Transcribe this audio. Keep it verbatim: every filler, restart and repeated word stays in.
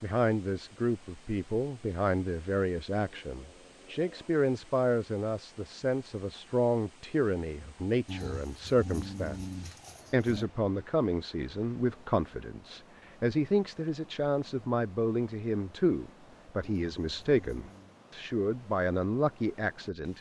Behind this group of people, behind their various actions, Shakespeare inspires in us the sense of a strong tyranny of nature and circumstance, enters upon the coming season with confidence, as he thinks there is a chance of my bowling to him too, but he is mistaken. Should, by an unlucky accident,